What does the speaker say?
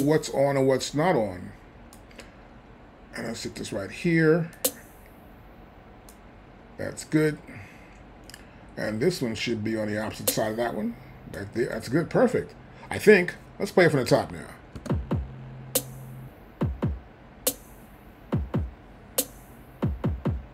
what's on and what's not on. And I'll set this right here. That's good. And this one should be on the opposite side of that one. Right there. That's good. Perfect. I think. Let's play it from the top now.